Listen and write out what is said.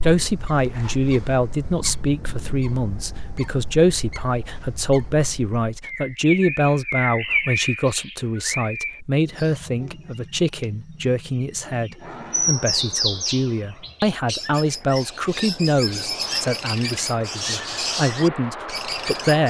Josie Pye and Julia Bell did not speak for 3 months because Josie Pye had told Bessie Wright that Julia Bell's bow when she got up to recite made her think of a chicken jerking its head, and Bessie told Julia. "I had Alice Bell's crooked nose," said Anne decidedly. "I wouldn't, but there,